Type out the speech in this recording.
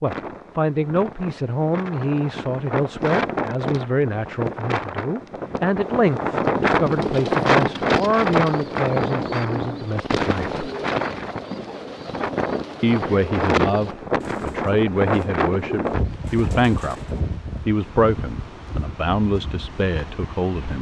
Well, finding no peace at home, he sought it elsewhere, as was very natural for him to do, and at length discovered a place that passed far beyond the cares and clamors of domestic life. Eve where he had loved, betrayed where he had worshipped, he was bankrupt, he was broken, and a boundless despair took hold of him.